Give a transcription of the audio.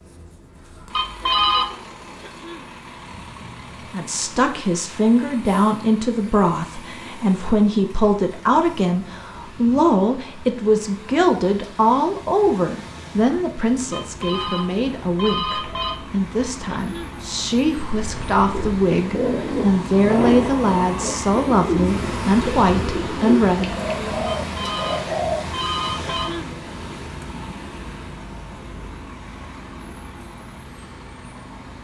and stuck his finger down into the broth, and when he pulled it out again, lo, it was gilded all over. Then the princess gave her maid a wink, and this time she whisked off the wig, and there lay the lad so lovely and white and red.